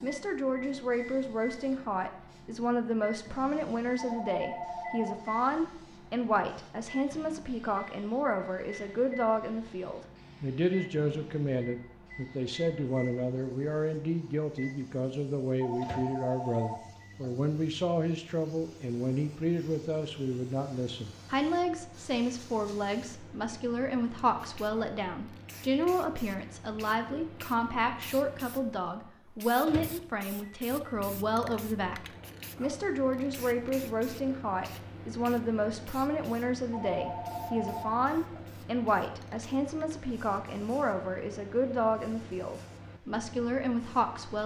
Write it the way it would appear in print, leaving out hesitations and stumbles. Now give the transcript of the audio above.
Mr. George's Raper's Roasting Hot is one of the most prominent winners of the day. He is a fawn and white, as handsome as a peacock, and moreover is a good dog in the field. They did as Joseph commanded, but they said to one another, "We are indeed guilty because of the way we treated our brother. For when we saw his trouble, and when he pleaded with us, we would not listen." Hind legs, same as forward legs, muscular and with hocks well let down. General appearance, a lively, compact, short-coupled dog, well knit in frame with tail curled well over the back. Mr. George's Raper's Roasting Hot is one of the most prominent winners of the day. He is a fawn and white, as handsome as a peacock, and moreover is a good dog in the field. Muscular and with hocks well